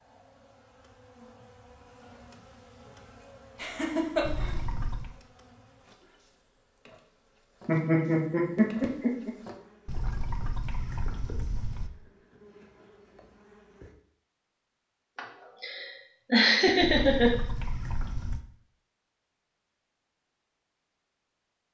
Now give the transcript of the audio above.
(no speech)